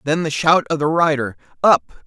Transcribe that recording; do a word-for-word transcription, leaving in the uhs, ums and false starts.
Then the shout of the rider, "Up!